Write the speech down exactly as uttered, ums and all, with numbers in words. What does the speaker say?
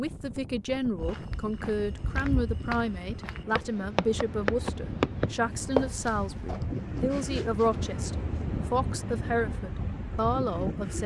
With the Vicar General concurred Cranmer the Primate, Latimer Bishop of Worcester, Shaxton of Salisbury, Hilsey of Rochester, Fox of Hereford, Barlow of